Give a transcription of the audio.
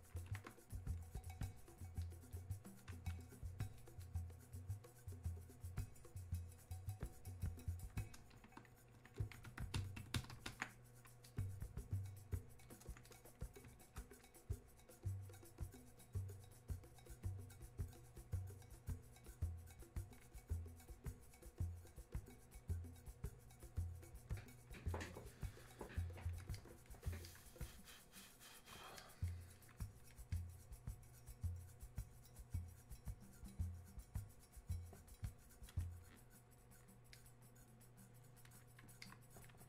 (no speech)